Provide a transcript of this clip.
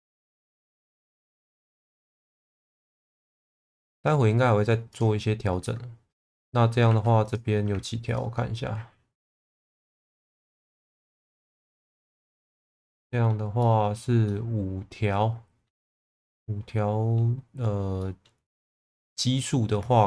待会应该还会再做一些调整。那这样的话，这边有几条，我看一下。这样的话是5条，基数的话。